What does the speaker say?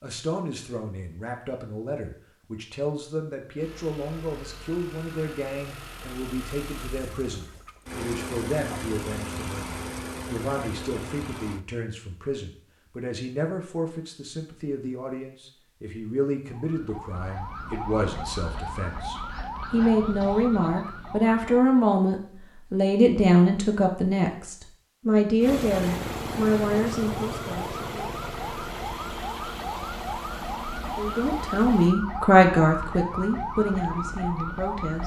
A stone is thrown in, wrapped up in a letter, which tells them that Pietro Longo has killed one of their gang and will be taken to their prison. It is for them to avenge the murder. Giovanni still frequently returns from prison, but as he never forfeits the sympathy of the audience, if he really committed the crime, it was in self-defense. He made no remark, but after a moment laid it down and took up the next. My dear Derek, my wires and postcards. Oh, don't tell me, cried Garth quickly, putting out his hand in protest.